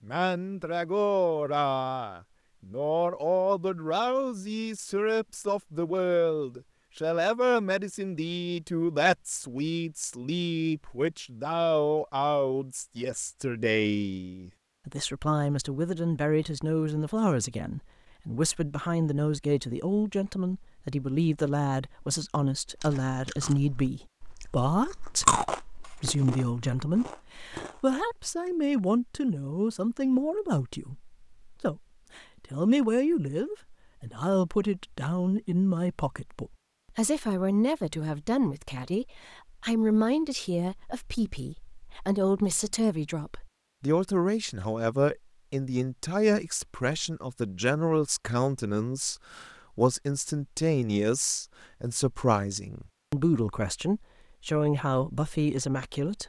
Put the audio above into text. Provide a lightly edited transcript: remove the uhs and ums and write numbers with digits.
Mandragora, nor all the drowsy syrups of the world shall ever medicine thee to that sweet sleep which thou owedst yesterday. At this reply Mr. Witherden buried his nose in the flowers again, and whispered behind the nosegay to the old gentleman that he believed the lad was as honest a lad as need be. "But," resumed the old gentleman, "perhaps I may want to know something more about you. So, tell me where you live, and I'll put it down in my pocket-book." As if I were never to have done with Caddy, I'm reminded here of Peepy and old Mr. Turveydrop. The alteration, however, in the entire expression of the General's countenance was instantaneous and surprising. Boodle question, showing how Buffy is immaculate